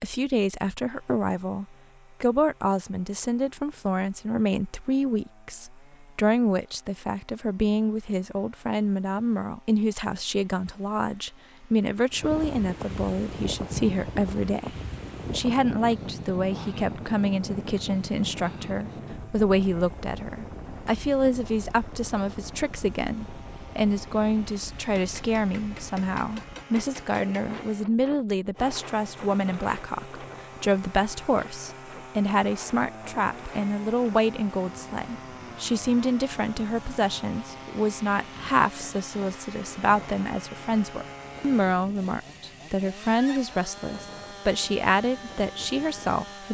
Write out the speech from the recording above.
A few days after her arrival, Gilbert Osmond descended from Florence and remained 3 weeks, during which the fact of her being with his old friend Madame Merle, in whose house she had gone to lodge, made it virtually inevitable that he should see her every day. She hadn't liked the way he kept coming into the kitchen to instruct her, or the way he looked at her. "I feel as if he's up to some of his tricks again, and is going to try to scare me, somehow." Mrs. Gardiner was admittedly the best dressed woman in Black Hawk, drove the best horse, and had a smart trap and a little white and gold sleigh. She seemed indifferent to her possessions, was not half so solicitous about them as her friends were. Merle remarked that her friend was restless, but she added that she herself had